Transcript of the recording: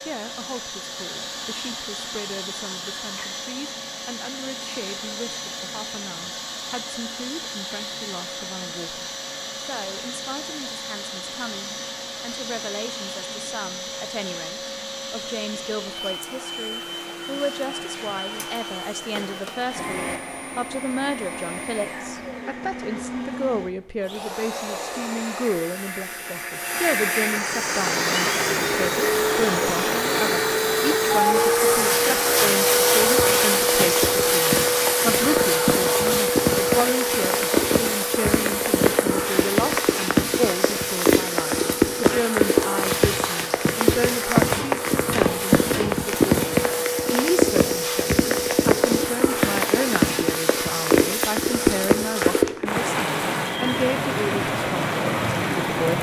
Here, a halt was called. The sheet was spread over some of the stunted trees, and under its shade we rested for half an hour, had some food, and drank the last of our water. So, in spite of Mrs. Hanson's coming, and her revelations as to some, at any rate, of James Gilverthwaite's history, we were just as wise as ever at the end of the first week, after the murder of John Phillips. At that instant the girl reappeared with a basin of steaming gruel and a black bottle. Here the German sat down on the side of the table, Bonaparte on the other, each one with a couple of just stones before him and the plate between them. Not looking towards one another, the volunteer was sitting and cheering until they were lost and the all was filled by light. The German's eyes glistened, and Bonaparte seized his hand and screamed before him. In these circumstances, I confirmed my own idea as to our way by comparing my watch and the sun, and gave the order to stop. The boy